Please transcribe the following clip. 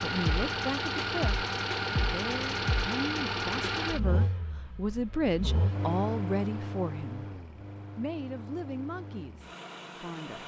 When he looked back at the cliff, there, hanging across the river, was a bridge all ready for him, made of living monkeys, fond of